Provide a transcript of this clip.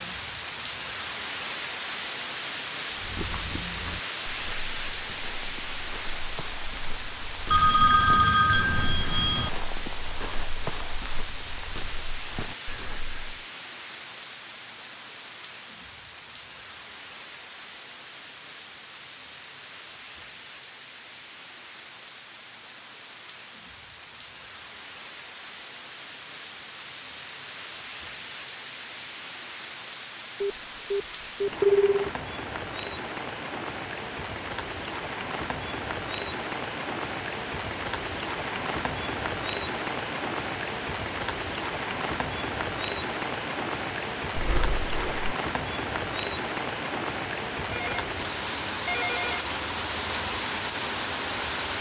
(no speech)